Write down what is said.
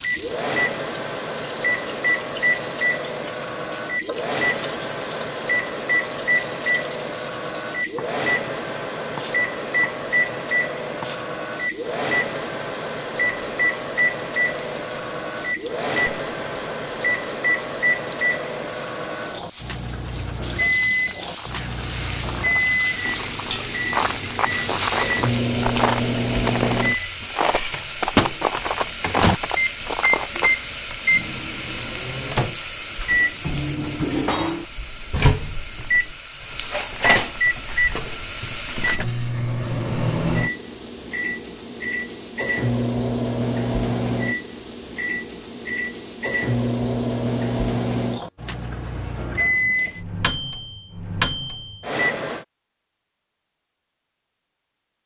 (no speech)